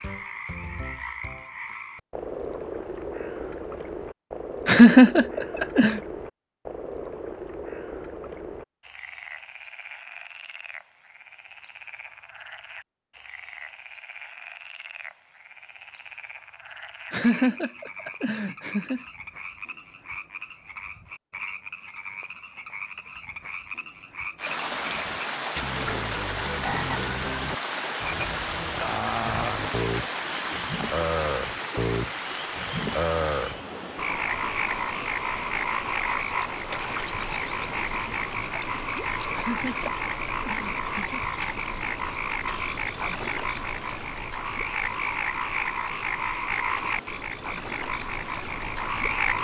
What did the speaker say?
(no speech)